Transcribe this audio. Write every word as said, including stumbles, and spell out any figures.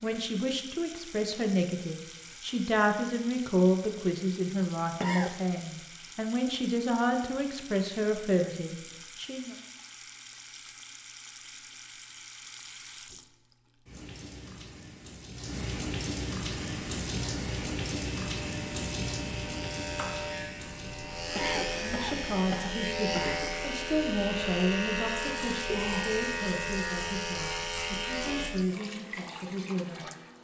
When she wished to express her negative, she doubted and recalled the quizzes in her right and left hand; and when she desired to express her affirmative, she was surprised at his diffidence, and still more so when the doctor questioned him very carefully about his life, which was included in the facts of his liver.